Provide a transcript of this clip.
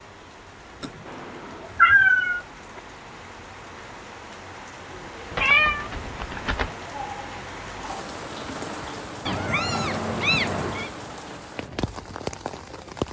(no speech)